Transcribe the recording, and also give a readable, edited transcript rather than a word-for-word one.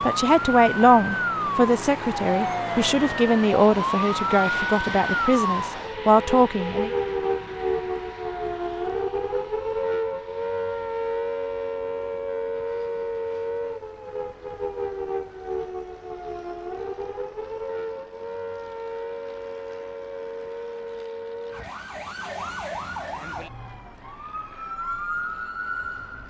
But she had to wait long, for the secretary, who should have given the order for her to go, forgot about the prisoners, while talking.